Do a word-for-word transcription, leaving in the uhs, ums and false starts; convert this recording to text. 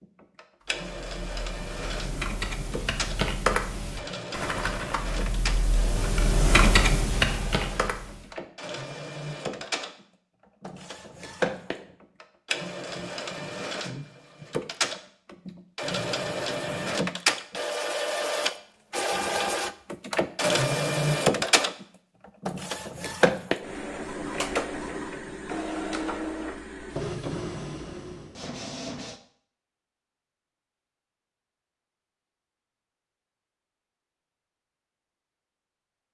(no speech)